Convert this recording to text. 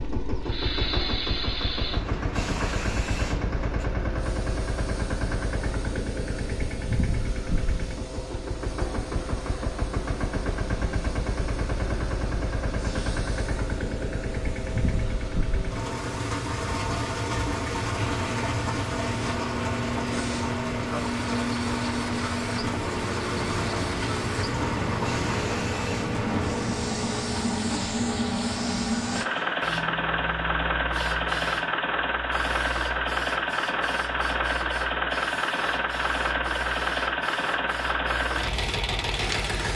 (no speech)